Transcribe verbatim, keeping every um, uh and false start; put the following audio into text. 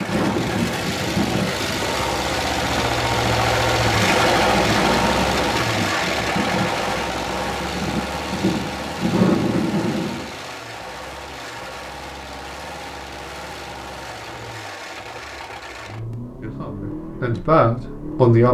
And but on the other